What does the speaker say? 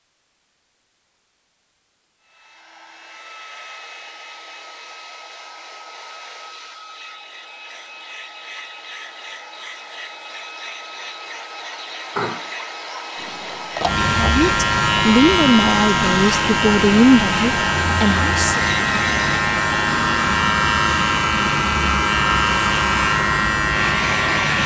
Right? Leaned on my elbows before the window, and I said,